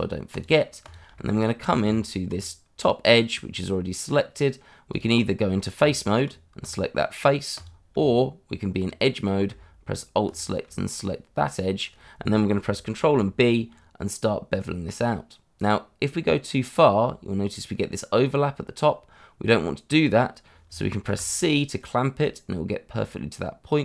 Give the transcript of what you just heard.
I don't forget. And then we're going to come into this top edge, which is already selected. We can either go into face mode and select that face, or we can be in edge mode, press Alt select and select that edge, and then we're going to press Control and B and start beveling this out. Now, if we go too far, you'll notice we get this overlap at the top. We don't want to do that, so we can press C to clamp it, and it will get perfectly to that point.